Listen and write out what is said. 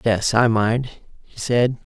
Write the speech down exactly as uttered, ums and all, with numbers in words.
Yes, I mind, he said.